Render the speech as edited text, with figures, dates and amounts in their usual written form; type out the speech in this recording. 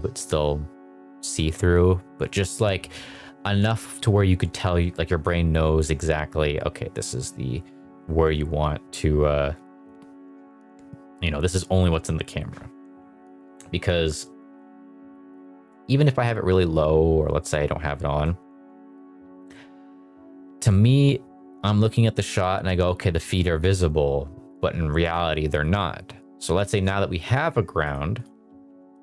but still see-through, but just like enough to where you could tell, like your brain knows exactly, okay, this is the where you want to you know, this is only what's in the camera. Because even if I have it really low, or let's say I don't have it on, to me, I'm looking at the shot and I go, okay, the feet are visible, but in reality they're not. So let's say now that we have a ground,